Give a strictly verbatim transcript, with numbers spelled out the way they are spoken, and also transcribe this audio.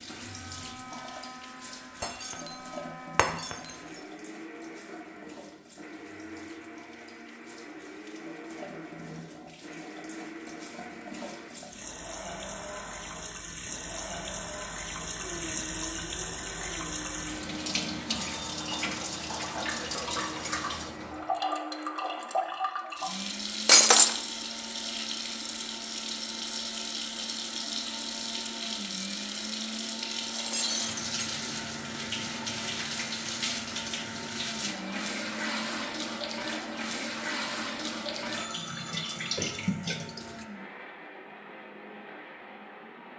(no speech)